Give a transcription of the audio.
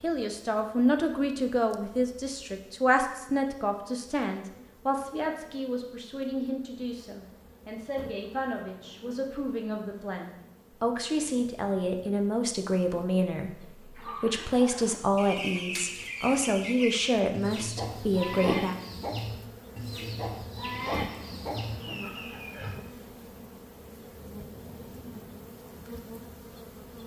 Heliostov would not agree to go with his district to ask Snetkov to stand, while Sviatsky was persuading him to do so, and Sergei Ivanovich was approving of the plan. Oakes received Elliot in a most agreeable manner, which placed us all at ease. Also, he was sure it must be a great battle.